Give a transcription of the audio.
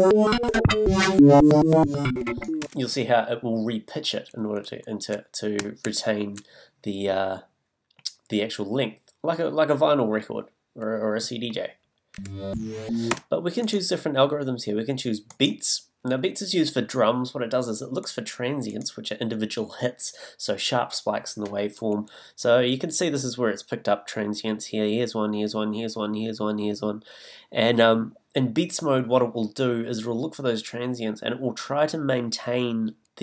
You'll see how it will repitch it in order to retain the actual length, like a vinyl record or a CDJ. But we can choose different algorithms here. We can choose beats. Now beats is used for drums. What it does is it looks for transients, which are individual hits, so sharp spikes in the waveform. So you can see this is where it's picked up transients here. Here's one, here's one, here's one, here's one, here's one. And in beats mode, what it will do is it will look for those transients and it will try to maintain